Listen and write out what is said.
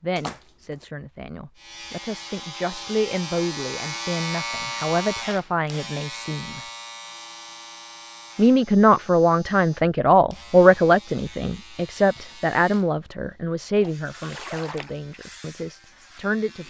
"Then," said Sir Nathaniel, "let us think justly and boldly, and fear nothing, however terrifying it may seem." Mimi could not for a long time think at all, or recollect anything, except that Adam loved her, and was saving her from a terrible danger. Turned it to